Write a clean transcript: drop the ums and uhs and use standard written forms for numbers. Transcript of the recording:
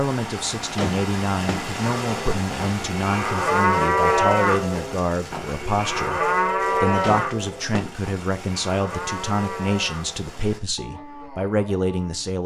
Parliament of 1689 could no more put an end to nonconformity by tolerating a garb or a posture than the doctors of Trent could have reconciled the Teutonic nations to the papacy by regulating the sale